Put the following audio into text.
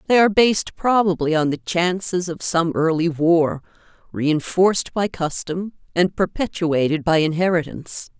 They are based probably on the chances of some early war, reinforced by custom and perpetuated by inheritance.